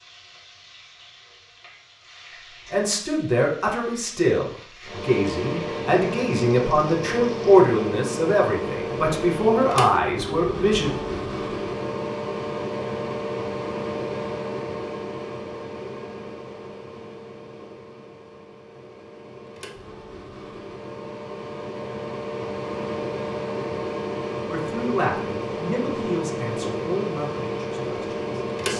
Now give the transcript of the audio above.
and stood there utterly still, gazing and gazing upon the trim orderliness of everything. But before her eyes were vision. Laughing, Nicodemus answered all Mother Nature's questions.